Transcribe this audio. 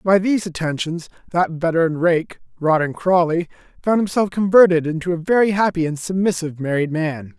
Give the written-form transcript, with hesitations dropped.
By these attentions, that veteran rake, Rawdon Crawley, found himself converted into a very happy and submissive married man.